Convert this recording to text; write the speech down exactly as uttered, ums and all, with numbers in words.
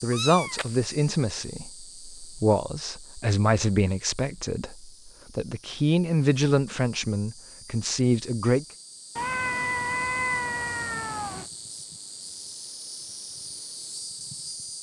The result of this intimacy was, as might have been expected, that the keen and vigilant Frenchman conceived a great